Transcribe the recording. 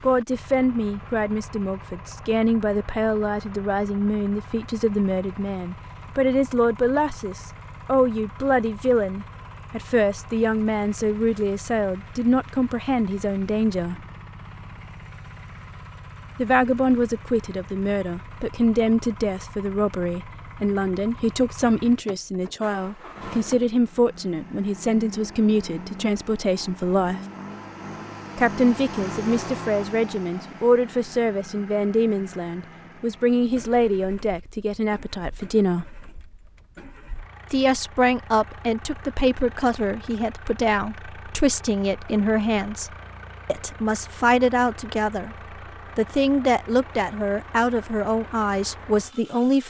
"God defend me," cried Mr. Mogford, scanning by the pale light of the rising moon the features of the murdered man. "But it is Lord Bellasis! Oh, you bloody villain!" At first the young man so rudely assailed did not comprehend his own danger. The vagabond was acquitted of the murder, but condemned to death for the robbery, and London, who took some interest in the trial, considered him fortunate when his sentence was commuted to transportation for life. Captain Vickers of Mr. Frere's regiment, ordered for service in Van Diemen's Land, was bringing his lady on deck to get an appetite for dinner. Thea sprang up and took the paper cutter he had put down, twisting it in her hands. It must fight it out together. The thing that looked at her out of her own eyes was the only